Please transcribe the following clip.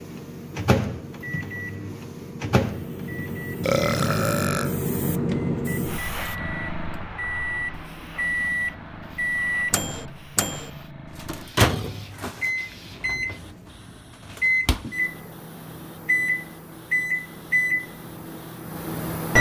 (no speech)